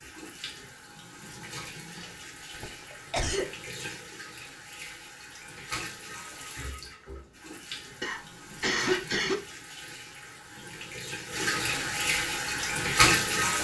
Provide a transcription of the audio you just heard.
(no speech)